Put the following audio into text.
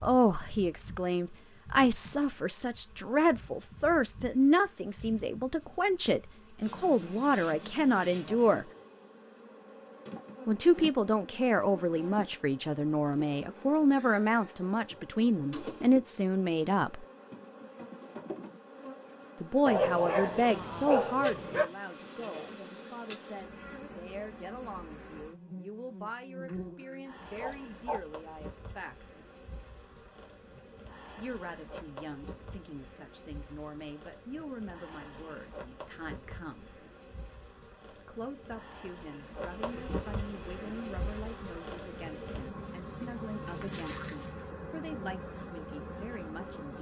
"Oh," he exclaimed, "I suffer such dreadful thirst that nothing seems able to quench it, and cold water I cannot endure." When two people don't care overly much for each other, Nora May, a quarrel never amounts to much between them, and it's soon made up. The boy, however, begged so hard to be allowed to go that his father said, "There, get along with you. You will buy your experience very dearly, I expect." "You're rather too young to be thinking of such things, Nora May, but you'll remember my words when the time comes." Close up to him, rubbing their funny, wiggling, rubber-like noses against him, and snuggling up against him, for they liked Squinty very much indeed.